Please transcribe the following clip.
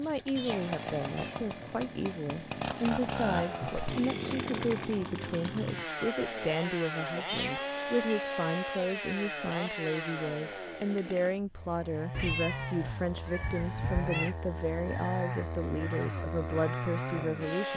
I might easily have done that, yes, quite easily. And besides, what connection could there be between her exquisite dandy of a husband, with his fine clothes and refined lazy ways, and the daring plotter who rescued French victims from beneath the very eyes of the leaders of a bloodthirsty revolution?